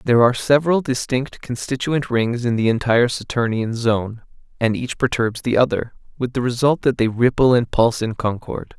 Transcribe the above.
There are several distinct constituent rings in the entire Saturnian zone, and each perturbs the other, with the result that they ripple and pulse in concord.